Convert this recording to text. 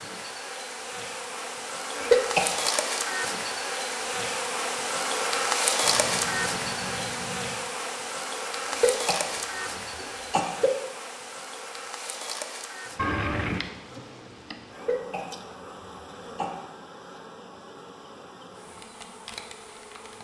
(no speech)